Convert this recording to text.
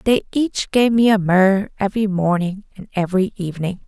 They each gave me a mirror every morning and every evening.